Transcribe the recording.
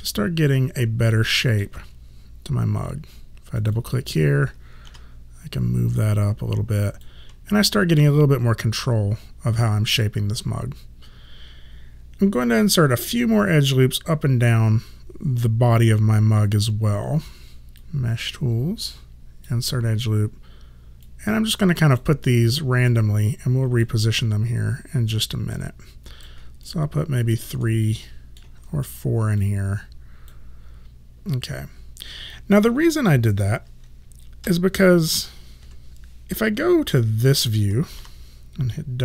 to start getting a better shape to my mug. If I double click here, I can move that up a little bit, and I start getting a little bit more control of how I'm shaping this mug. I'm going to insert a few more edge loops up and down the body of my mug as well. Mesh tools, insert edge loop, and I'm just going to kind of put these randomly, and we'll reposition them here in just a minute. So I'll put maybe 3 or 4 in here. Okay. Now the reason I did that is because if I go to this view and hit